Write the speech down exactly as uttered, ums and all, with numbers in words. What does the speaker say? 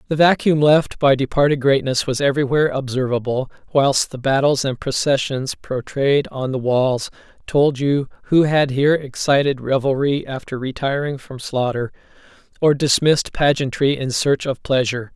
The vacuum left by departed greatness was everywhere observable, whilst the battles and processions portrayed on the walls told you who had here excited revelry after retiring from slaughter, or dismissed pageantry in search of pleasure.